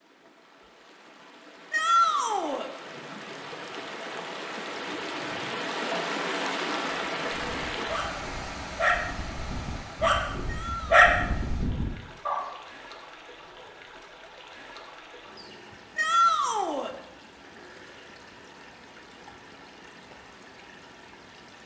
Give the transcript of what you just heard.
No!